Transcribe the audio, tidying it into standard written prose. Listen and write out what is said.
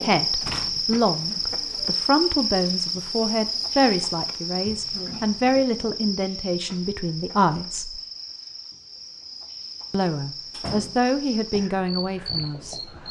Head. Long. The frontal bones of the forehead very slightly raised and very little indentation between the eyes. Lower, as though he had been going away from us.